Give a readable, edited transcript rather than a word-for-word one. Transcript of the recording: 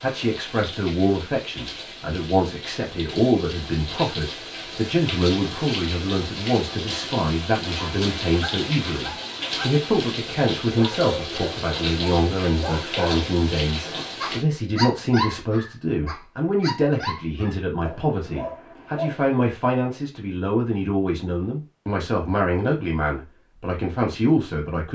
Had she expressed her warm affections, and at once accepted all that had been proffered, the gentleman would probably have learnt at once to despise that which had been obtained so easily. He had thought that the Count would himself have talked about Lady Ongar and her Florentine days. This he did not seem disposed to do. And when you delicately hinted at my poverty, had you found my finances to be lower than you'd always known them? Myself marrying an ugly man, but I can fancy also that I could